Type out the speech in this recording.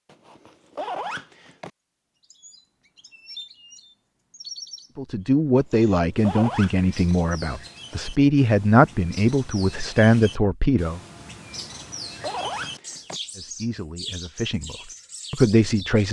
To do what they like and don't think anything more about. The Speedy had not been able to withstand the torpedo as easily as a fishing boat. Could they see traces